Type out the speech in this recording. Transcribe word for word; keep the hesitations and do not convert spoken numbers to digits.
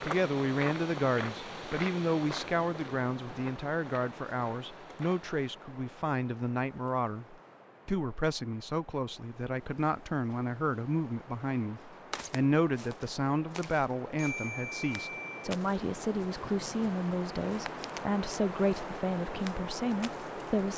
Together we ran to the gardens, but even though we scoured the grounds with the entire guard for hours, no trace could we find of the night marauder. Two were pressing me so closely that I could not turn when I heard a movement behind me, and noted that the sound of the battle anthem had ceased. So mighty a city was Clusium in those days, and so great the fame of King Porsenna, there was